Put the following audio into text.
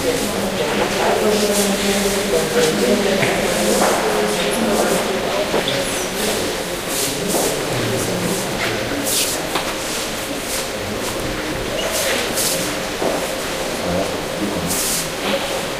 (no speech)